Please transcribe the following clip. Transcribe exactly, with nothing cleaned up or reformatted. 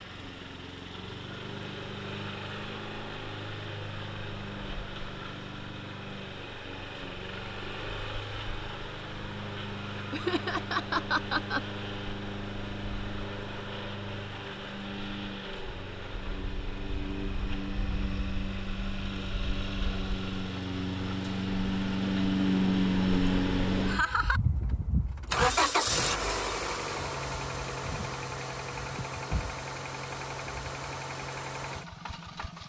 (no speech)